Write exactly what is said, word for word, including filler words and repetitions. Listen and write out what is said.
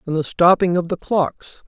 and the stopping of the clocks.